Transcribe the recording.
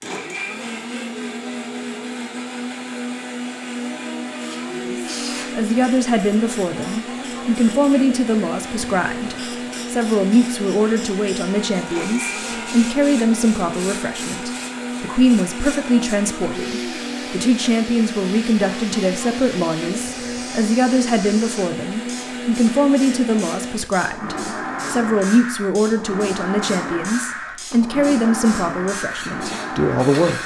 As the others had been before them, in conformity to the laws prescribed, several meats were ordered to wait on the champions and carry them some proper refreshment. The queen was perfectly transported. The 2 champions were reconducted to their separate lodges, as the others had been before them, in conformity to the laws prescribed. Several mutes were ordered to wait on the champions and carry them some proper refreshment. Do all the work.